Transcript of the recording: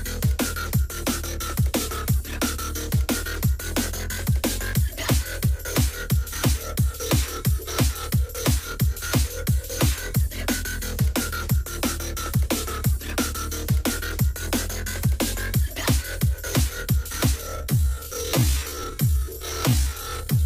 (no speech)